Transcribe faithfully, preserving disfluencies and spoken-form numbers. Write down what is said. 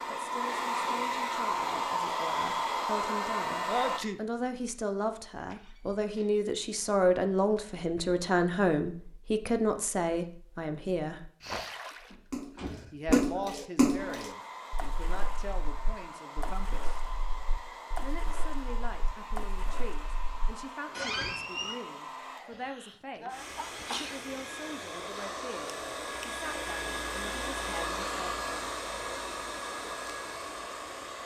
but still some strange enchantment, as it were, held him down. Archie! And although he still loved her, although he knew that she sorrowed and longed for him to return home, he could not say, I am here. He had lost his bearing and could not tell the points of the compass. The next suddenly light up among the trees, and she fancied it must be the moon, for there was a face, but it was the old soldier with the red beard. He sat down and looked at his head and said,